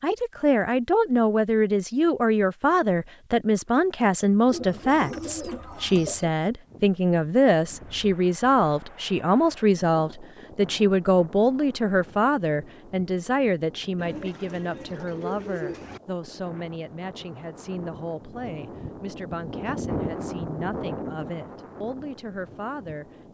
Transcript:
I declare I don't know whether it is you or your father that Miss Boncassen most affects," she said. Thinking of this, she almost resolved, that she would go boldly to her father and desire that she might be given up to her lover. Though so many at Matching had seen the whole play, Mr. Boncassen had seen nothing of it. Boldly to her father,